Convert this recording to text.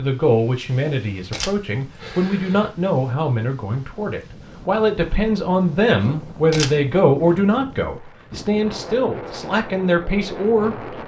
the goal which humanity is approaching when we do not know how men are going toward it, while it depends on them whether they go or do not go, stand still, slacken their pace, or